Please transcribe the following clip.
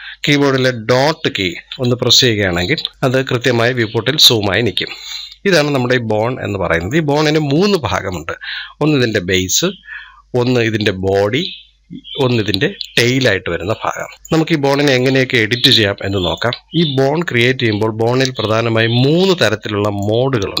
കീബോർഡിലെ dot key ഒന്ന് press ചെയ്യുകയാണെങ്കിൽ അത് കൃത്യമായി വ്യൂ പോർട്ടിൽ സൂമായി നിൽക്കും. ഇതാണ് നമ്മുടെ ഈ ബോൺ എന്ന് പറയുന്നത്. ഈ ബോണിന് 3 ഭാഗമുണ്ട്. ഒന്ന് ഇതിൻ്റെ ബേസ്, ഒന്ന് ഇതിൻ്റെ ബോഡി, ഒന്ന് ഇതിൻ്റെ ടെയിലായിട്ട് വരുന്ന ഭാഗം. നമുക്ക് ഈ ബോണിനെ എങ്ങനെയൊക്കെ എഡിറ്റ് ചെയ്യാം എന്ന് നോക്കാം. ഈ ബോൺ ക്രിയേറ്റ് ചെയ്യുമ്പോൾ ബോണിൽ പ്രധാനമായും 3 തരത്തിലുള്ള മോഡുകളുണ്ട്.